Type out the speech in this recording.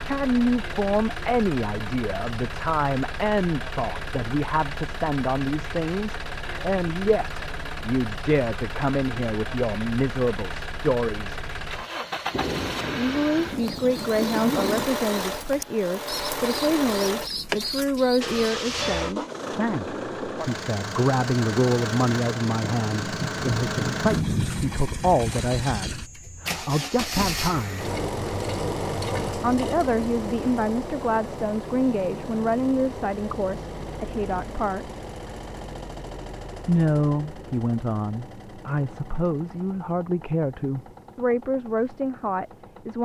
Can you form any idea of the time and thought that we have to spend on these things? And yet, you dare to come in here with your miserable stories. Usually, these great greyhounds are represented as prick ears, but occasionally, the true rose ear is shown. Thanks, he said, grabbing the roll of money out of my hand. In his excitement, he took all that I had. I'll just have time. On the other, he was beaten by Mr. Gladstone's green gauge when running the exciting course at Haydock Park. No, he went on. I suppose you'd hardly care to. Raper's roasting hot